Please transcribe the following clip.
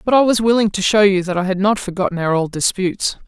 but I was willing to show you that I had not forgotten our old disputes.